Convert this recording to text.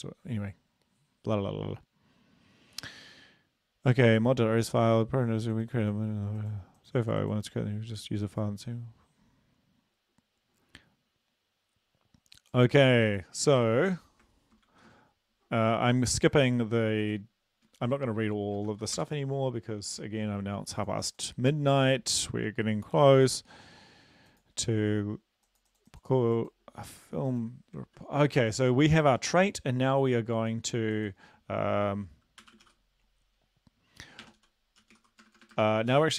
So anyway, blah, blah, blah, blah. Okay, mod.rs file, partners we create so far I want to create just use a file and see. Okay, so I'm skipping the, I'm not going to read all of the stuff anymore because again, I'm now it's midnight. We're getting close to call a film. Okay, so we have our trait and now we are going to, now we're actually